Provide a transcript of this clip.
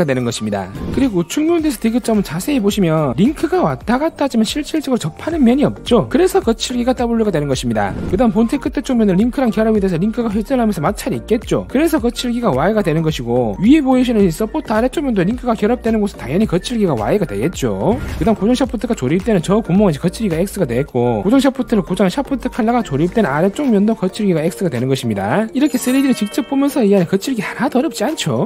되는 것입니다. 그리고 충전돼서 딜교점은 자세히 보시면 링크가 왔다 갔다 하지만 실질적으로 접하는 면이 없죠. 그래서 거칠기가 W가 되는 것입니다. 그 다음 본체 끝에 쪽면은 링크랑 결합이 돼서 링크가 회전하면서 마찰이 있겠죠. 그래서 거칠기가 Y가 되는 것이고, 위에 보이시는 서포트 아래쪽 면도 링크가 결합되는 곳은 당연히 거칠기가 Y가 되겠죠. 그 다음 고정 샤프트가 조립되는 저 구멍은 거칠기가 X가 되겠고, 고정 샤프트를 고정한 샤프트 칼라가 조립된 아래쪽 면도 거칠기가 X가 되는 것입니다. 이렇게 3D를 직접 보면서 이해하는 거칠기 하나도 어렵지 않죠.